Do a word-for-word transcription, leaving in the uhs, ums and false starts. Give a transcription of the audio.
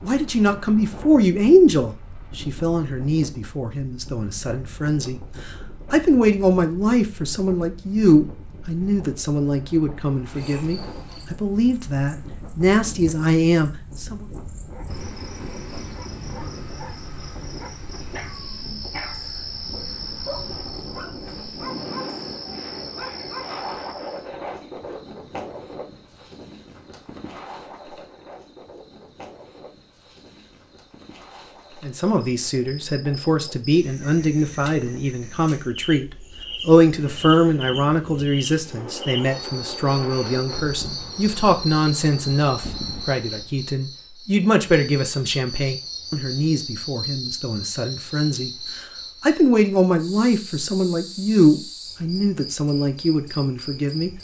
Why did you not come before, you angel?" She fell on her knees before him as though in a sudden frenzy. "I've been waiting all my life for someone like you. I knew that someone like you would come and forgive me. I believed that, nasty as I am, someone..." And some of these suitors had been forced to beat an undignified and even comic retreat, owing to the firm and ironical resistance they met from the strong-willed young person. "You've talked nonsense enough," cried Rakitin. "You'd much better give us some champagne." On her knees before him as though in a sudden frenzy. "I've been waiting all my life for someone like you. I knew that someone like you would come and forgive me.